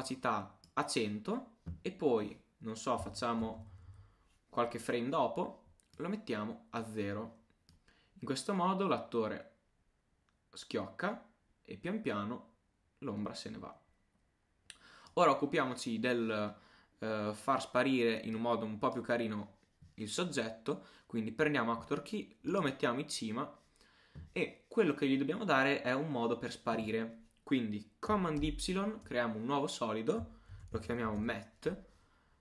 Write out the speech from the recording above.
opacità a 100 e poi, non so, facciamo qualche frame dopo, lo mettiamo a 0. In questo modo l'attore schiocca e pian piano l'ombra se ne va. Ora occupiamoci del far sparire in un modo un po' più carino il soggetto, quindi prendiamo Actor Key, lo mettiamo in cima e quello che gli dobbiamo dare è un modo per sparire. Quindi Command Y, creiamo un nuovo solido, lo chiamiamo Matte,